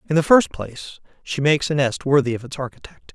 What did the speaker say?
In the first place, she makes a nest worthy of its architect.